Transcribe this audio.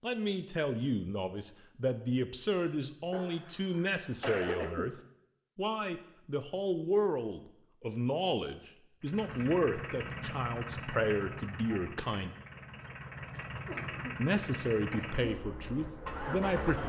Let me tell you, novice, that the absurd is only too necessary on earth. Why, the whole world of knowledge is not worth that child's prayer to dear kind. Necessary to pay for truth, then I pretend